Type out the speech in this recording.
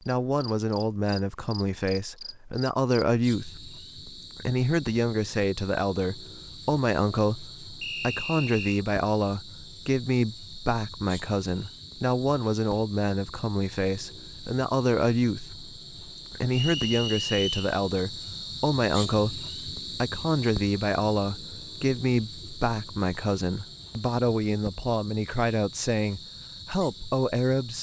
Now one was an old man of comely face, and the other a youth. And he heard the younger say to the elder, "O my uncle, I conjure thee by Allah, give me back my cousin." Now one was an old man of comely face, and the other a youth. And he heard the younger say to the elder, "O my uncle, I conjure thee by Allah, give me back my cousin." The Badawi in the plum, and he cried out, saying, "Help, O Arabs!